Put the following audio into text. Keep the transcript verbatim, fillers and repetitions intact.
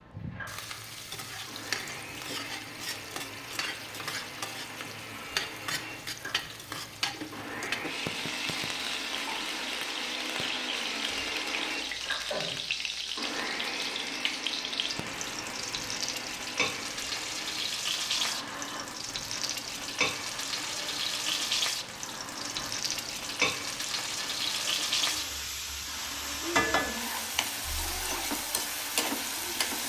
(no speech)